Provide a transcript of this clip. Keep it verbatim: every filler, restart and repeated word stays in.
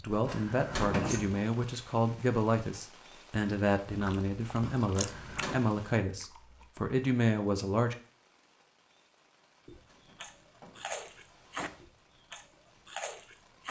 dwelt in that part of Idumea which is called Gebalitis, and that denominated from Amalek, Amalekitis; for Idumea was a large